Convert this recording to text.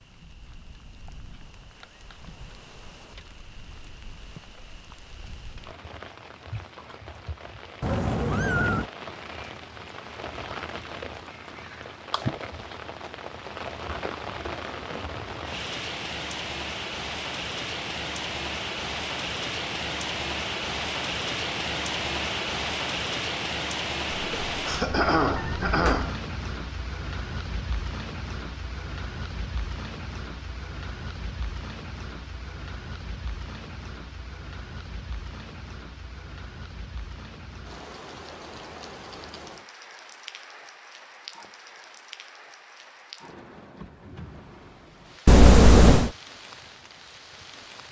(no speech)